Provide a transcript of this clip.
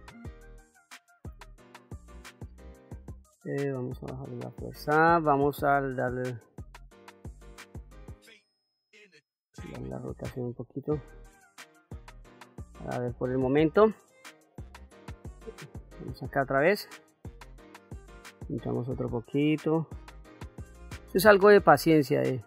Vamos a bajar la fuerza, vamos a darle la rotación un poquito. A ver, por el momento vamos acá otra vez, pintamos otro poquito. Esto es algo de paciencia,